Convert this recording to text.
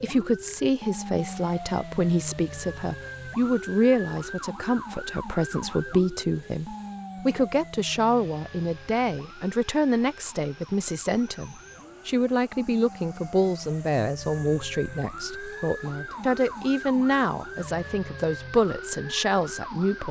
If you could see his face light up when he speaks of her, you would realize what a comfort her presence would be to him. We could get to Charleroi in a day and return the next day with Mrs. Denton. She would likely be looking for bulls and bears on Wall Street next, thought Ned. I shudder even now as I think of those bullets and shells at Nieuport.